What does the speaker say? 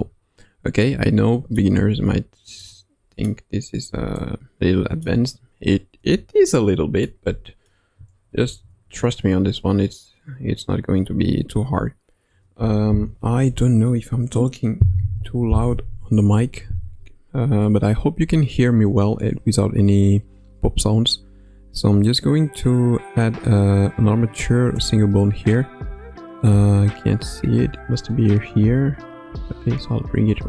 Okay, I know beginners might think this is a little advanced. It is a little bit, but just trust me on this one. It's not going to be too hard. I don't know if I'm talking too loud on the mic, but I hope you can hear me well without any pop sounds. So I'm just going to add an armature single bone here. I can't see it. It must be here. Okay, so I'll bring it